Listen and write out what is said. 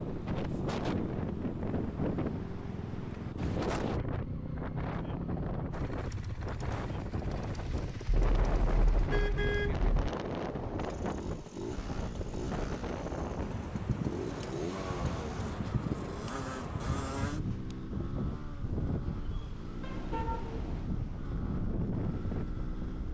(no speech)